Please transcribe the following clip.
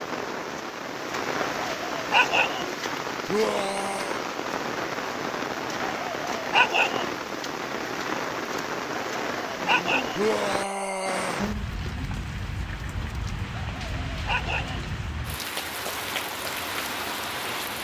(no speech)